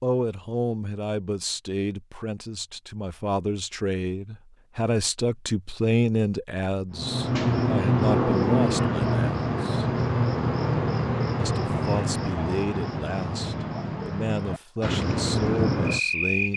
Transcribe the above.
Oh, at home had I but stayed, prenticed to my father's trade, had I stuck to plain and adze, I had not been lost, my lads. Must have thoughts be laid at last, the man of flesh and soul was slain.